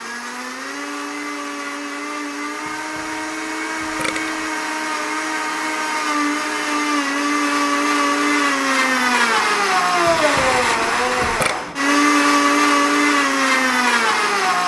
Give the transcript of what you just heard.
(no speech)